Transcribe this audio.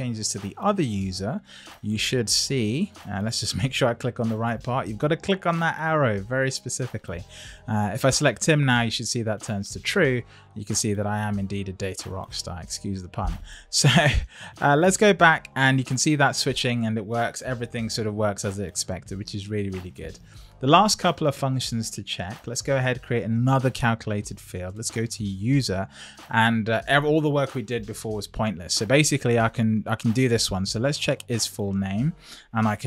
changes to the other user, you should see, let's just make sure I click on the right part. You've got to click on that arrow very specifically. If I select Tim now, you should see that turns to true. You can see that I am indeed a data rock star, excuse the pun. So let's go back and you can see that switching and it works. Everything sort of works as expected, which is really, really good. The last couple of functions to check, let's go ahead and create another calculated field. Let's go to user, and all the work we did before was pointless. So basically I can do this one. So let's check is full name, and I can